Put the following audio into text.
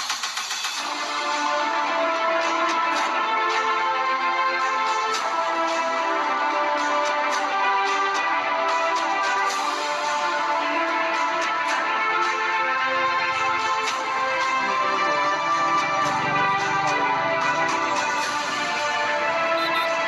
(no speech)